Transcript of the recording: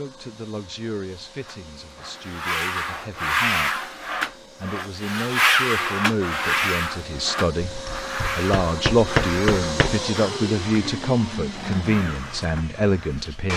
looked at the luxurious fittings of the studio with a heavy heart, and it was in no cheerful mood that he entered his study, a large lofty room fitted up with a view to comfort, convenience and elegant appearance.